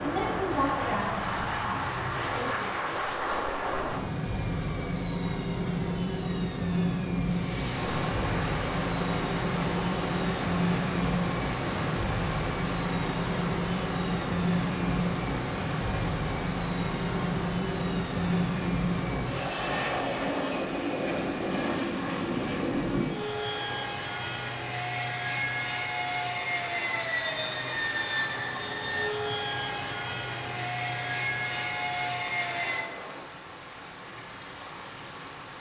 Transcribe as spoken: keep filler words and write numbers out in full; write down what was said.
And then he walked down the fancy staircase again.